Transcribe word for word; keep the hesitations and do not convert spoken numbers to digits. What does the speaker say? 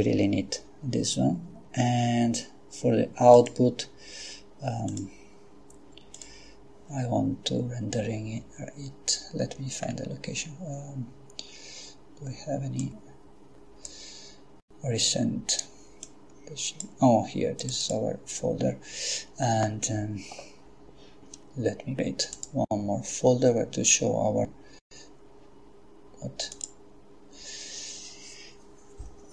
really need this one. And for the output, um, I want to rendering it. Let me find the location. Um, do I have any recent? Oh, here, this is our folder. And um, let me create one more folder where to show our what